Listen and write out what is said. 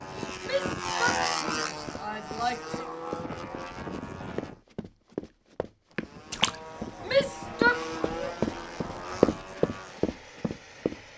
I'd like to... Mr.